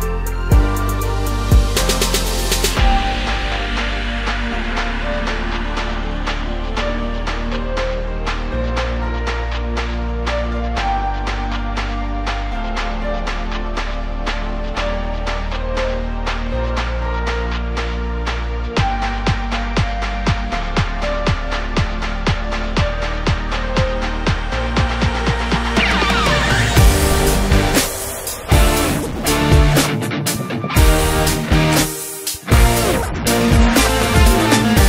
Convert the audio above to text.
(no speech)